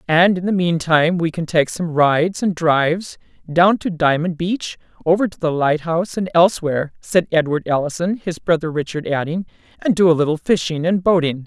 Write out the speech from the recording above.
And in the meantime, we can take some rides and drives down to Diamond Beach, over to the lighthouse and elsewhere, said Edward Ellison, his brother Richard adding, and do a little fishing and boating.